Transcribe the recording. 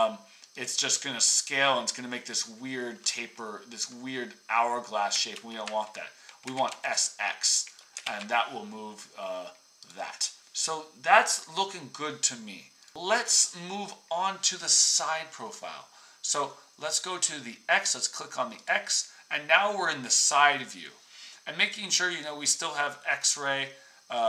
it's just going to scale and it's going to make this weird taper, this weird hourglass shape. We don't want that. We want SX, and that will move that. So that's looking good to me. Let's move on to the side profile. So let's go to the X, let's click on the X, and now we're in the side view. And making sure, you know, we still have X-ray